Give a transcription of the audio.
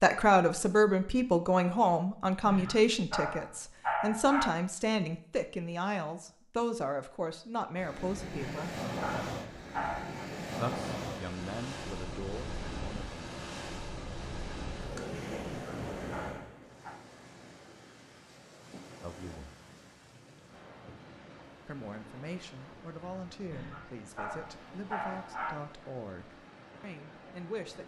that crowd of suburban people going home on commutation tickets, and sometimes standing thick in the aisles. Those are, of course, not Mariposa people. Thus, young men with a door. For more information or to volunteer, please visit LibriVox.org. And wish that